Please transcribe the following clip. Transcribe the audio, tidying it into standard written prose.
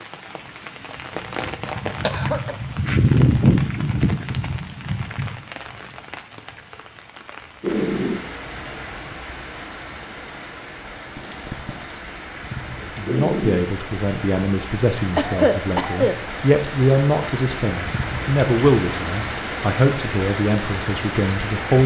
We will not be able to prevent the enemies possessing themselves of Leghorn, yet we are not to despair. He never will return. I hope to hear the Emperor has regained the whole